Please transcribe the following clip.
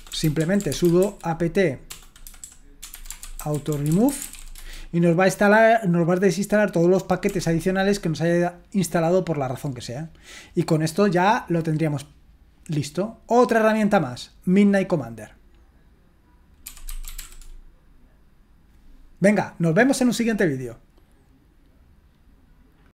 simplemente sudo apt auto-remove y nos va a desinstalar todos los paquetes adicionales que nos haya instalado por la razón que sea. Y con esto ya lo tendríamos listo. Otra herramienta más, Midnight Commander. Venga, nos vemos en un siguiente vídeo.